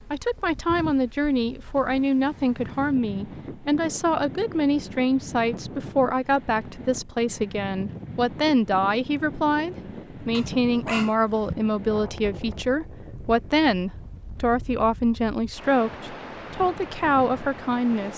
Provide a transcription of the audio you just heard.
I took my time on the journey, for I knew nothing could harm me, and I saw a good many strange sights before I got back to this place again." "What then, Die?" he replied, maintaining a marble immobility of feature. "What then?" Dorothy, often gently stroked, told the cow of her kindness,